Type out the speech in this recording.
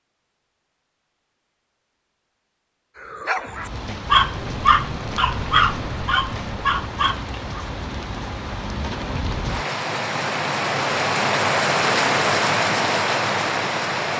(no speech)